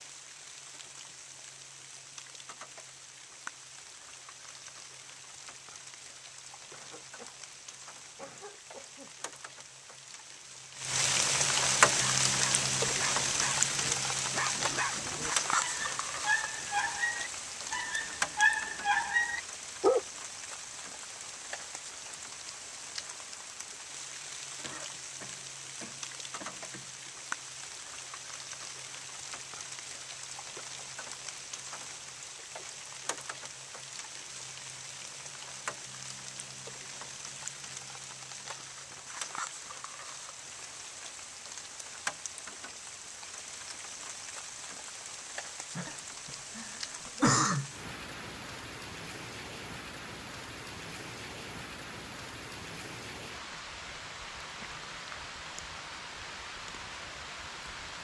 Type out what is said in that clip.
(no speech)